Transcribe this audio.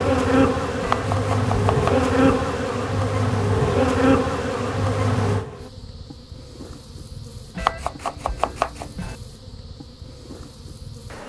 (no speech)